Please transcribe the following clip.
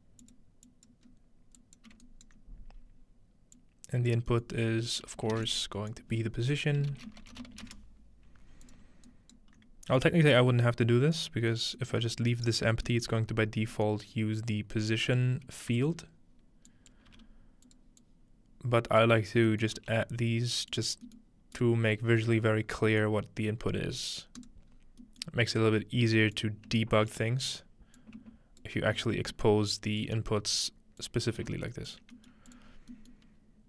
And the input is, of course, going to be the position. Well, technically I wouldn't have to do this, because if I just leave this empty, it's going to by default use the position field. But I like to just add these just to make visually very clear what the input is. It makes it a little bit easier to debug things if you actually expose the inputs specifically like this.